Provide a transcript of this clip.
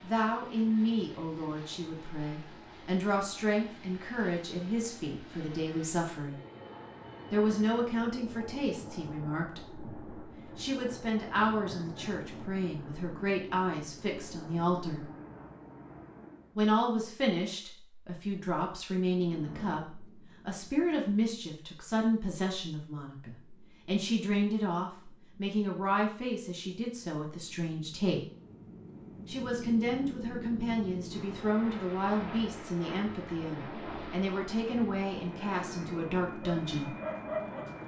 "Thou in me, O Lord," she would pray, and draw strength and courage at his feet for the daily suffering. There was no accounting for tastes, he remarked. She would spend hours in the church praying, with her great eyes fixed on the altar. When all was finished, a few drops remaining in the cup, a spirit of mischief took sudden possession of Monica, and she drained it off, making a wry face as she did so at the strange tape. She was condemned with her companions to be thrown to the wild beasts in the amphitheater, and they were taken away and cast into a dark dungeon.